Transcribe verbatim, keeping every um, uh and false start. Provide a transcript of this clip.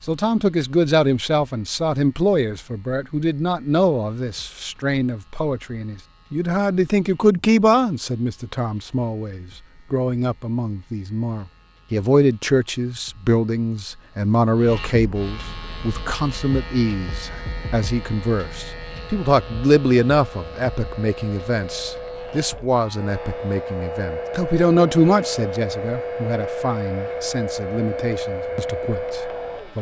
So Tom took his goods out himself and sought employers for Bert, who did not know of this strain of poetry in his. "You'd hardly think you could keep on," said Mister Tom Smallways, growing up among these marvels. He avoided churches, buildings, and monorail cables with consummate ease as he conversed. People talk glibly enough of epoch-making events. This was an epoch-making event. "Hope you don't know too much," said Jessica, who had a fine sense of limitations. Mister Quilts.